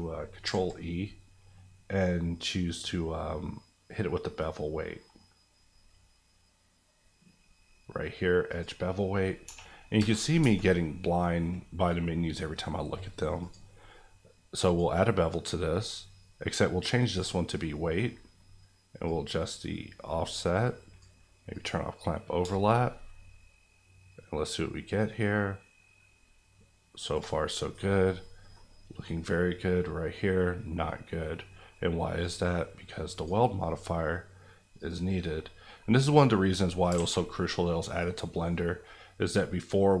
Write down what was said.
Control E and choose to hit it with the bevel weight. Right here, edge bevel weight. And you can see me getting blind by the menus every time I look at them. So we'll add a bevel to this, except we'll change this one to be weight. And we'll adjust the offset. Maybe turn off clamp overlap. And let's see what we get here. So far, so good. Looking very good right here, not good. And why is that? Because the weld modifier is needed. And this is one of the reasons why it was so crucial that it was added to Blender, is that before